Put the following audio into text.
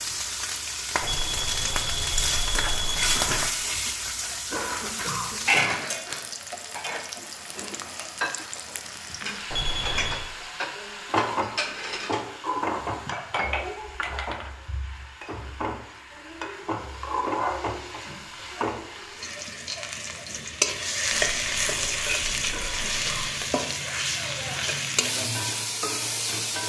(no speech)